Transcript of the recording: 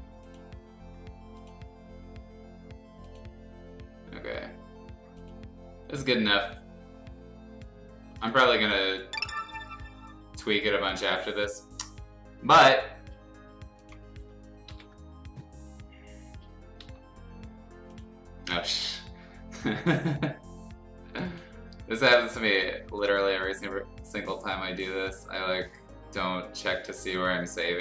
Okay. This is good enough. I'm probably gonna tweak it a bunch after this. But this happens to me literally every single time I do this. I like don't check to see where I'm saving.